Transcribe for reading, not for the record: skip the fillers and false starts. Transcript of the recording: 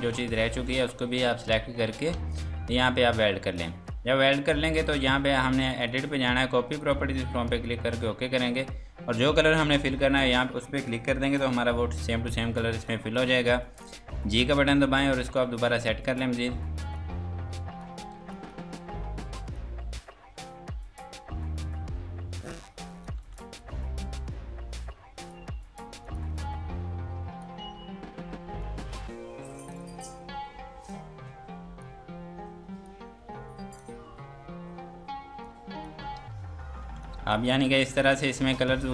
जो चीज़ रह चुकी है उसको भी आप सिलेक्ट करके यहाँ पे आप वेल्ड कर लें। जब वेल्ड कर लेंगे तो यहाँ पे हमने एडिट पे जाना है, कॉपी प्रॉपर्टीज फ्रॉम पे क्लिक करके ओके करेंगे और जो कलर हमने फिल करना है यहाँ पे उस पर क्लिक कर देंगे तो हमारा वो सेम टू सेम कलर इसमें फिल हो जाएगा। जी का बटन दबाएं और इसको आप दोबारा सेट कर लें मज़ीद। अब यानी कि इस तरह से इसमें कलर